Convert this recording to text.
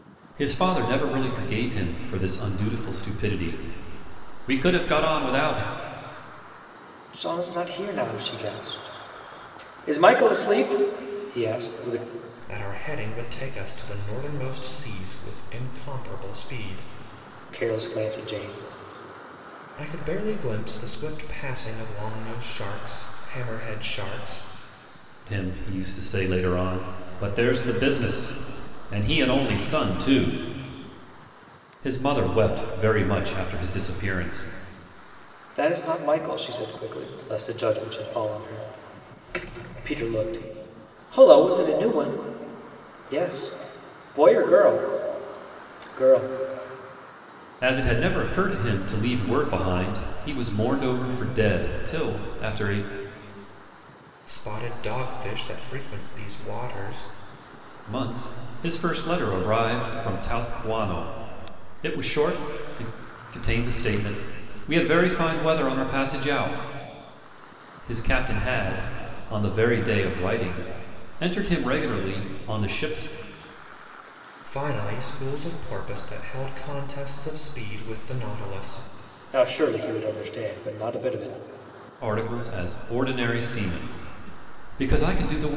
His father never really forgave him for this undutiful stupidity. We could have got on without him. Jean is not here now, she gasped. Is Michael asleep? He asked, That our heading would take us to the northernmost seas with incomparable speed. Careless glance at Jane. I could barely glimpse the swift passing of long-nosed sharks, hammerhead sharks. Him, he used to say later on, but there's the business, and he an only son, too. His mother wept very much after his disappearance. That is not Michael, she said quickly, lest a judgment should fall on her. Peter looked. Hello, is it a new one? Yes. Boy or girl? Girl. As it had never occurred to him to leave word behind, he was mourned over for dead till, after a spotted dogfish that frequent these waters. Months, his first letter arrived from Talcahuano. It was short. It contained the statement, "We had very fine weather on our passage out." His captain had, on the very day of writing, entered him regularly on the ship's. Finally, schools of porpoise that held contests of speed with the Nautilus. Now surely he would understand, but not a bit of it. Articles as ordinary seaman. Because I can do the